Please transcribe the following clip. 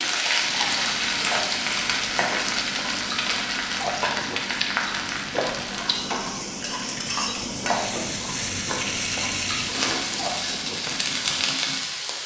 (no speech)